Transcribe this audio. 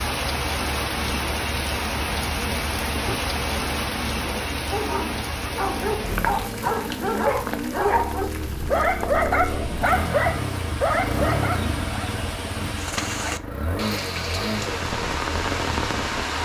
(no speech)